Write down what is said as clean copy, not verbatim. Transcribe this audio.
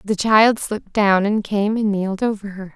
The child slipped down and came and kneeled over her.